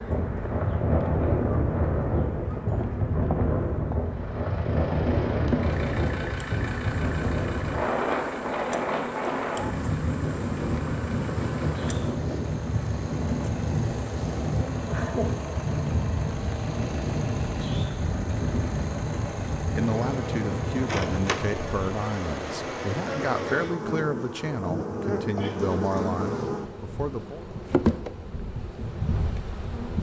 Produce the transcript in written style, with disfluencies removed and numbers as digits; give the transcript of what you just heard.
In the latitude of Cuba and the Cape Verde Islands. We hadn't got fairly clear of the channel, continued Bill Marline, before the